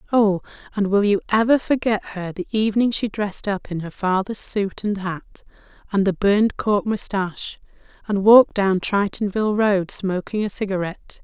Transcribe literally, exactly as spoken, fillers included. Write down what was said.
Oh, and will you ever forget her the evening she dressed up in her father's suit and hat, and the burned cork moustache, and walked down Tritonville Road smoking a cigarette?